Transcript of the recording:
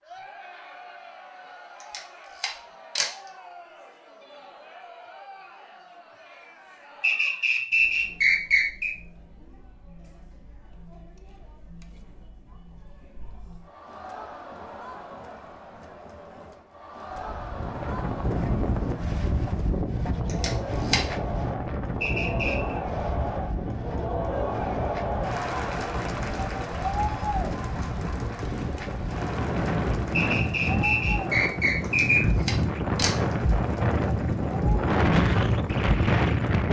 (no speech)